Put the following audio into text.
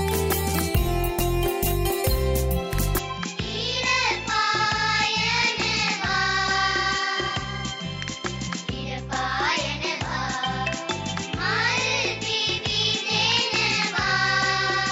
(no speech)